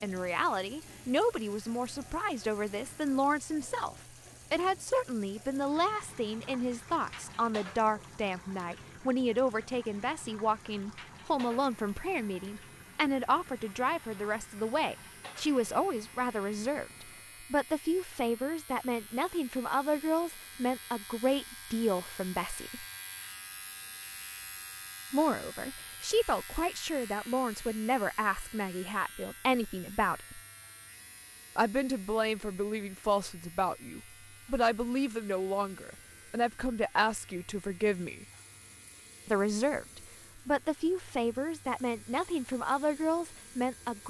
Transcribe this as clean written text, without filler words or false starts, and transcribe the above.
In reality, nobody was more surprised over this than Lawrence himself. It had certainly been the last thing in his thoughts on the dark, damp night when he had overtaken Bessie walking home alone from prayer meeting and had offered to drive her the rest of the way. She was always rather reserved, but the few favors that meant nothing from other girls meant a great deal from Bessie. Moreover, she felt quite sure that Lawrence would never ask Maggie Hatfield anything about it. "I've been to blame for believing falsehoods about you, but I believe them no longer, and I've come to ask you to forgive me." The reserved, but the few favors that meant nothing from other girls meant a